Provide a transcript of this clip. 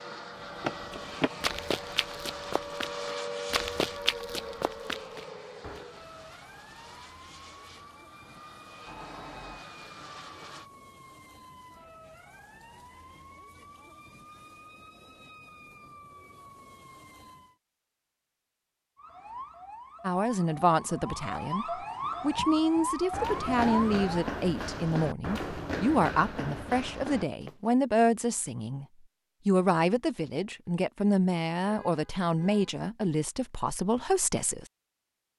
Hours in advance of the battalion, which means that if the battalion leaves at 8 in the morning, you are up in the fresh of the day when the birds are singing. You arrive at the village and get from the mayor or the town major a list of possible hostesses.